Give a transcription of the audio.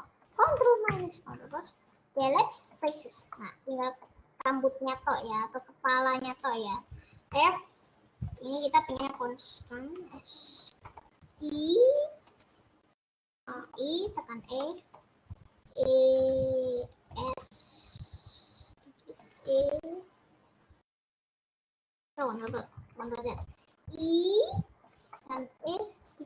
Kontrol minus 0. Terus delete faces. Nah, tinggal rambutnya toh ya, atau kepalanya toh ya. F, ini kita pengen konstan. S, I, tekan E, S, E, tuh, double Z, I, dan E,